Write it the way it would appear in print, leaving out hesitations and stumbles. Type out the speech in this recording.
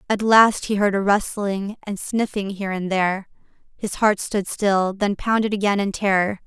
At last he heard a rustling and sniffing here and there. His heart stood still, then pounded again in terror.